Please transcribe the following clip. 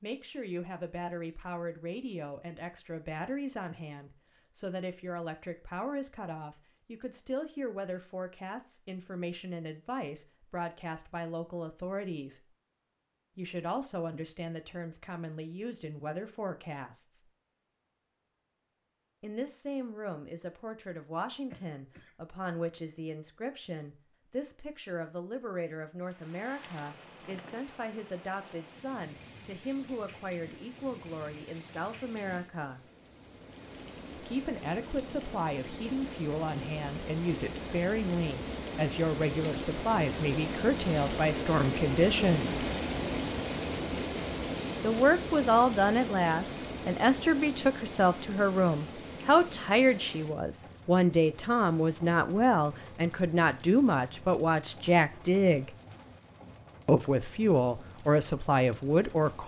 Make sure you have a battery-powered radio and extra batteries on hand so that if your electric power is cut off, you could still hear weather forecasts, information, and advice broadcast by local authorities. You should also understand the terms commonly used in weather forecasts. In this same room is a portrait of Washington, upon which is the inscription, "This picture of the liberator of North America is sent by his adopted son to him who acquired equal glory in South America." Keep an adequate supply of heating fuel on hand and use it sparingly, as your regular supplies may be curtailed by storm conditions. The work was all done at last, and Esther betook herself to her room. How tired she was! One day Tom was not well and could not do much but watch Jack dig. With fuel, or a supply of wood or coal.